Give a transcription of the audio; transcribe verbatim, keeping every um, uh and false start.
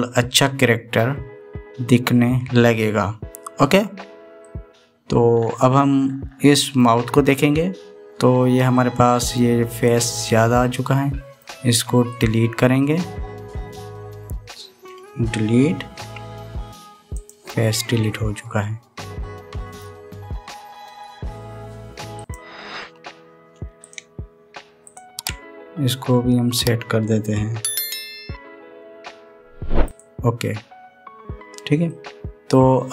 अच्छा कैरेक्टर दिखने लगेगा। ओके, तो अब हम इस माउथ को देखेंगे। तो ये हमारे पास ये फेस ज़्यादा आ चुका है, इसको डिलीट करेंगे, डिलीट, फेस डिलीट हो चुका है। इसको भी हम सेट कर देते हैं। ओके, ठीक है। तो